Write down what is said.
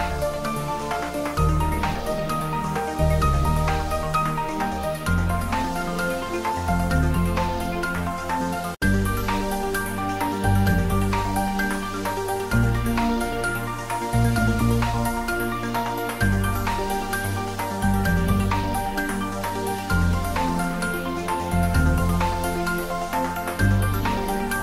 (no speech)